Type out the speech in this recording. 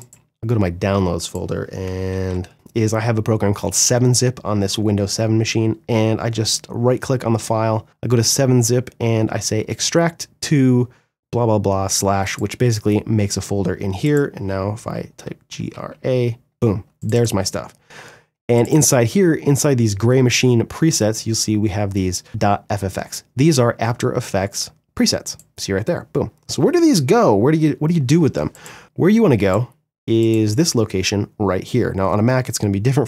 I'll go to my downloads folder, and I have a program called 7-Zip on this Windows 7 machine, and I just right-click on the file. I go to 7-Zip, and I say extract to blah, blah, blah, / which basically makes a folder in here. And now if I type GRA, boom, there's my stuff. And inside here, inside these Gray Machine presets, you'll see we have these .ffx. These are After Effects presets. See right there, boom. So where do these go? What do you do with them? Where you want to go is this location right here. Now on a Mac, it's going to be different